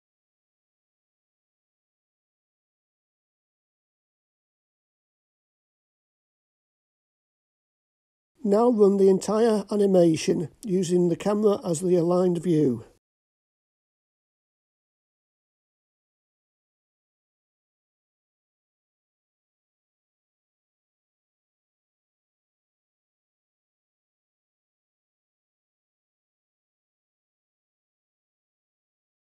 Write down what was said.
Now run the entire animation using the camera as the aligned view.